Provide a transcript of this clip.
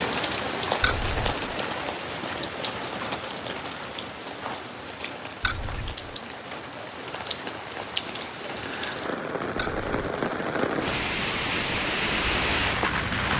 (no speech)